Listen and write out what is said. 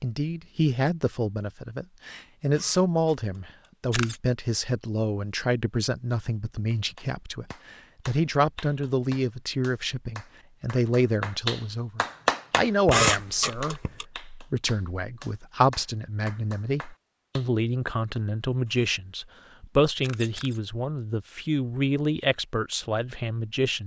Indeed, he had the full benefit of it, and it so mauled him, though he bent his head low and tried to present nothing but the mangy cap to it, that he dropped under the lee of a tier of shipping, and they lay there until it was over. "I know I am, sir," returned Wegg, with obstinate magnanimity. One of the leading continental magicians, boasting that he was one of the few really expert sleight of hand magicians